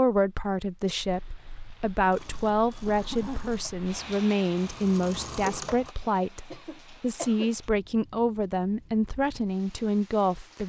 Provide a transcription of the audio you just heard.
forward part of the ship about 12 wretched persons remained in most desperate plight, the seas breaking over them and threatening to engulf the